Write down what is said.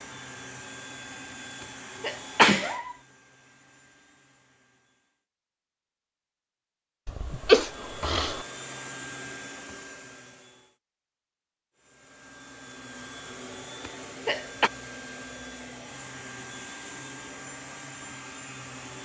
(no speech)